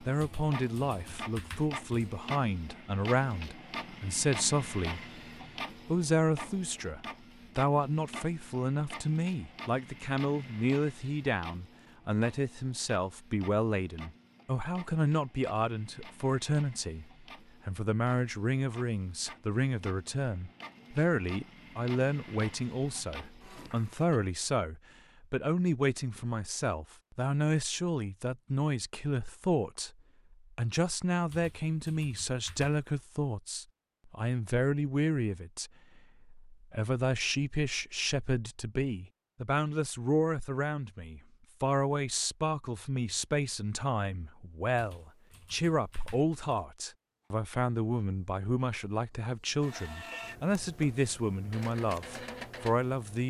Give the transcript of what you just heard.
Thereupon did Life look thoughtfully behind and around, and said softly, "O Zarathustra, thou art not faithful enough to me. Like the camel kneeleth he down, and letteth himself be well laden. Oh, how can I not be ardent for eternity, and for the marriage ring of rings, the ring of the return? Verily, I learn waiting also, and thoroughly so, but only waiting for myself. Thou knowest surely that noise killeth thought, and just now there came to me such delicate thoughts. I am verily weary of it, ever thy sheepish shepherd to be. The boundless roareth around me, far away sparkle for me space and time. Well, cheer up, old heart. Have I found the woman by whom I should like to have children, unless it be this woman whom I love, for I love thee.